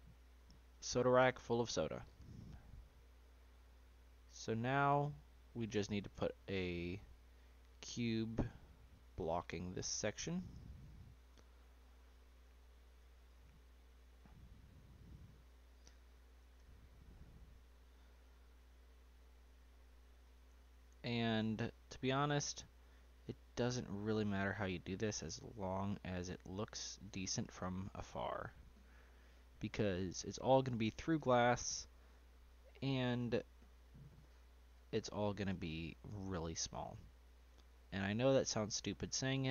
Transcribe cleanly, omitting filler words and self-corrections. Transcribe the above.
soda rack full of soda. So now we just need to put a cube blocking this section. And to be honest, it doesn't really matter how you do this as long as it looks decent from afar, because it's all going to be through glass and it's all going to be really small. And I know that sounds stupid saying it,